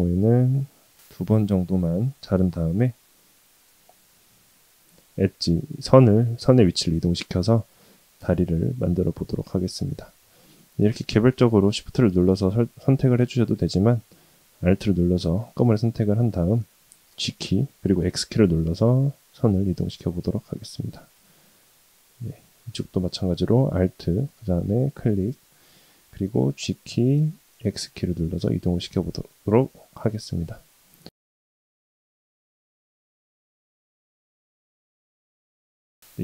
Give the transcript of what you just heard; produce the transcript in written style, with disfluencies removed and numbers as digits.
경우에는 2번 정도만 자른 다음에 엣지, 선의 위치를 이동시켜서 다리를 만들어 보도록 하겠습니다. 이렇게 개별적으로 Shift를 눌러서 선택을 해주셔도 되지만 Alt를 눌러서 한꺼번에 선택을 한 다음 G키 그리고 X키를 눌러서 선을 이동시켜 보도록 하겠습니다. 네, 이쪽도 마찬가지로 Alt, 그 다음에 클릭, 그리고 G키, X키를 눌러서 이동을 시켜 보도록 하겠습니다.